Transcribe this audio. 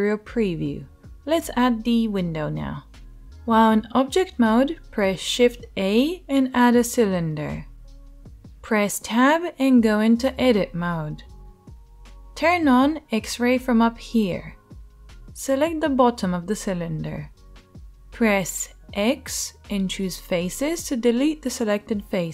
preview. Let's add the window now. While in object mode, press Shift-A and add a cylinder. Press Tab and go into edit mode. Turn on X-ray from up here. Select the bottom of the cylinder. Press X and choose Faces to delete the selected face.